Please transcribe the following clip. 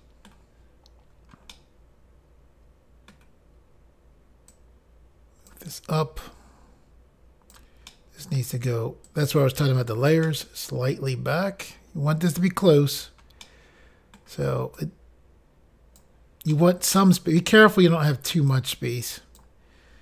Move this up. This needs to go. That's where I was talking about the layers. Slightly back. You want this to be close. So you want some space. Be careful you don't have too much space.